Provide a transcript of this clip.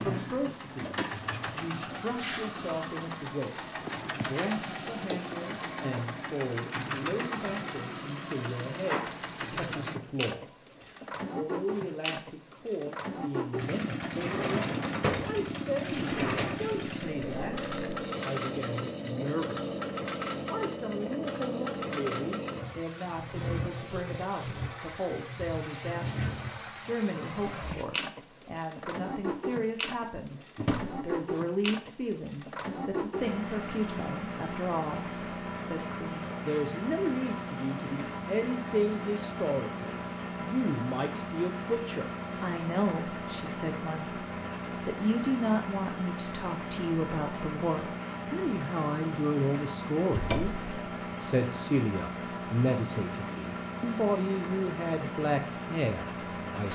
From first glance, we just yourself in a position. Grasp the handle and fold slowly backwards until your head touches the floor. Pull the elastic cord being never pulled. I say, don't say that, I began nervously. I've done nothing wrong, really. They have not been able to bring about the wholesale disaster Germany hoped for, and when nothing serious happens, there is a relieved feeling that the things are futile, after all, said Quinn. There's no need for you to be anything historical. You might be a butcher. I know, she said once, that you do not want me to talk to you about the war. Anyhow, I enjoyed all the scoring, said Celia meditatively. Somebody who had black hair, I